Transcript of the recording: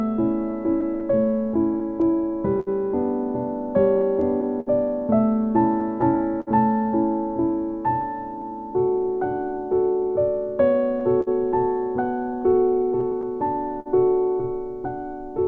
(no speech)